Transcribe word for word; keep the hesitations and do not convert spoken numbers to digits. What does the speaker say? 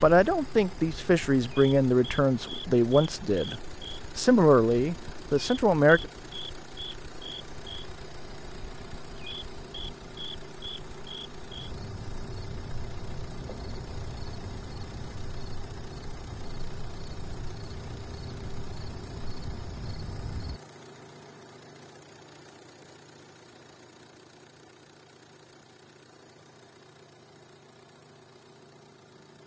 but I don't think these fisheries bring in the returns they once did. Similarly, the Central American...